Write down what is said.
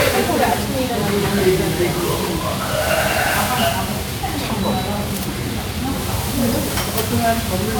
(no speech)